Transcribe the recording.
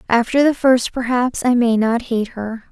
After the first, perhaps I may not hate her.